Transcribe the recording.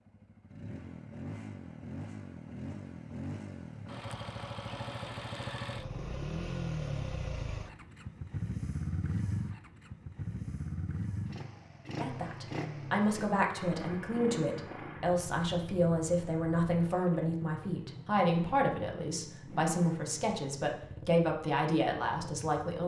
Get that. I must go back to it and cling to it, else I shall feel as if there were nothing firm beneath my feet. Hiding part of it, at least, by some of her sketches, but gave up the idea at last as likely